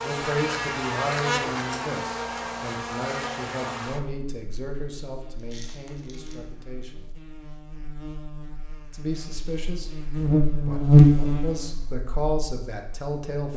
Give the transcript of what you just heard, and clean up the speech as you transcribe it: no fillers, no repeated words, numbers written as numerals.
Embrace the behind on this. His life should have no need to exert herself to maintain this reputation. To be suspicious? What was the cause of that telltale